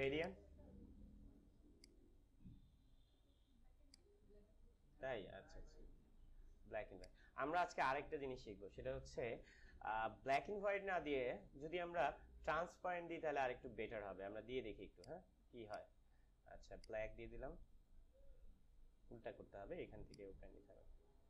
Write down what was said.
Radian. তাই আচ্ছা আচ্ছা ব্ল্যাক এন্ড হোয়াইট। আমরা আজকে আরেকটা জিনিস শিখবো, সেটা হচ্ছে ব্ল্যাক এন্ড হোয়াইট না দিয়ে যদি আমরা ট্রান্সপারেন্ট দিই তাহলে আরেকটু বেটার হবে। আমরা দিয়ে দেখি একটু, হ্যাঁ কি হয়। আচ্ছা ব্ল্যাক দিয়ে দিলাম, উল্টা করতে হবে, এখান থেকে ওপেন নিতে হবে।